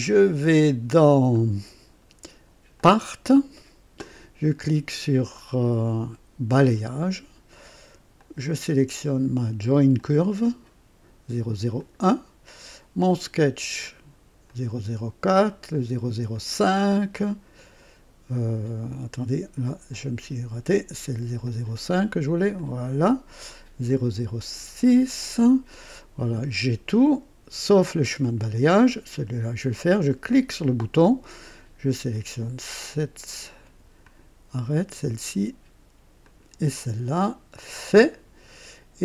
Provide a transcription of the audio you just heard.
Je vais dans Part, je clique sur balayage, je sélectionne ma Join Curve 001, mon sketch 004, le 005, attendez, là je me suis raté, c'est le 005 que je voulais, voilà, 006, voilà, j'ai tout, sauf le chemin de balayage, celui-là je vais le faire, je clique sur le bouton, je sélectionne cette arête, celle-ci et celle-là, fait.